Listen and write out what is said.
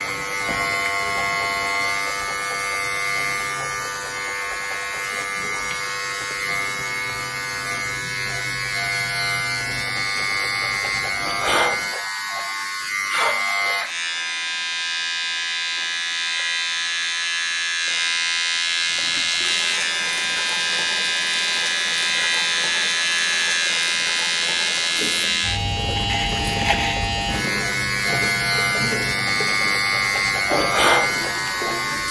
(no speech)